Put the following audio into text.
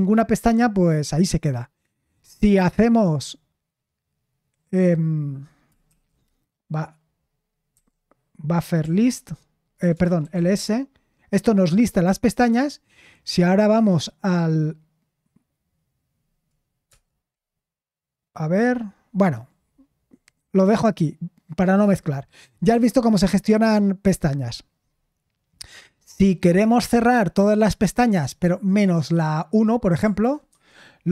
ninguna pestaña, pues ahí se queda. Si hacemos... buffer list, ls, esto nos lista las pestañas. Si ahora vamos al... A ver... Bueno, lo dejo aquí para no mezclar. Ya has visto cómo se gestionan pestañas. Si queremos cerrar todas las pestañas, pero menos la 1, por ejemplo,